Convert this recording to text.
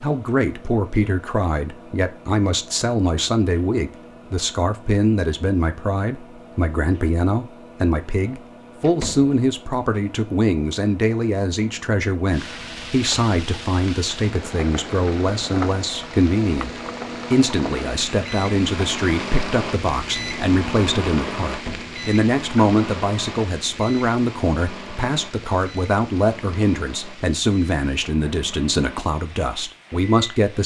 "How great!" poor Peter cried. "Yet I must sell my Sunday wig, the scarf pin that has been my pride, my grand piano, and my pig." Full soon his property took wings, and daily as each treasure went, he sighed to find the state of things grow less and less convenient. Instantly I stepped out into the street, picked up the box, and replaced it in the cart. In the next moment the bicycle had spun round the corner, passed the cart without let or hindrance, and soon vanished in the distance in a cloud of dust. We must get the